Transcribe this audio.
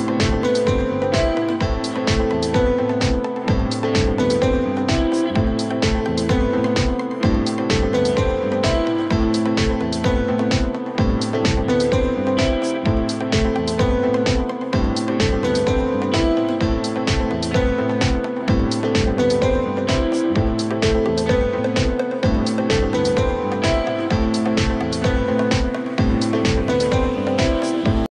(no speech)